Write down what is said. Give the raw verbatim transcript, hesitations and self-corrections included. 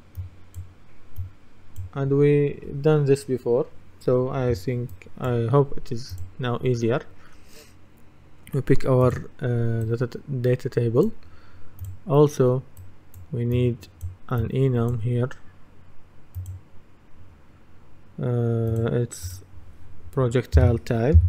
and we done this before, so I think I hope it is now easier. We pick our uh, data, data table. Also we need an enum here, uh, it's projectile type.